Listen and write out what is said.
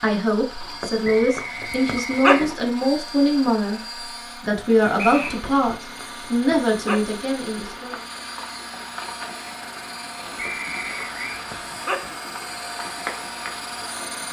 "I hope," said Louis, in his modest and most winning manner, "that we are about to part, never to meet again in this world."